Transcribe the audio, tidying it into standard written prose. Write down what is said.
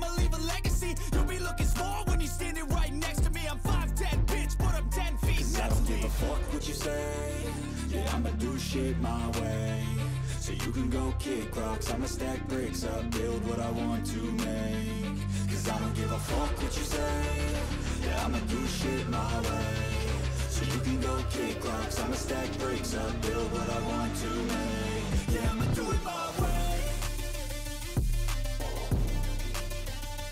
I'ma leave a legacy. You'll be looking small when you're standing right next to me. I'm 5'10", bitch, but I'm 10 feet. Cause I don't give a fuck what you say. Yeah, I'ma do shit my way. So you can go kick rocks, I'ma stack bricks up, build what I want to make. Cause I don't give a fuck what you say. Yeah, I'ma do shit my way. So you can go kick rocks, I'ma stack bricks up, build what I want to make. Yeah, I'ma do it my way.